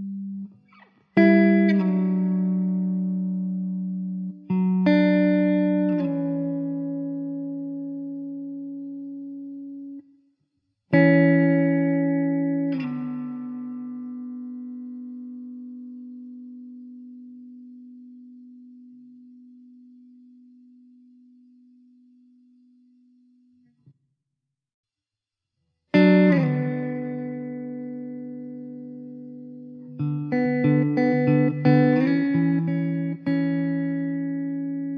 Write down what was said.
(no speech)